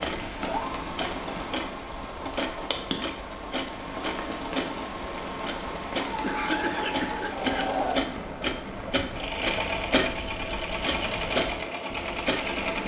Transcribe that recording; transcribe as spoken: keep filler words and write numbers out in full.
(no speech)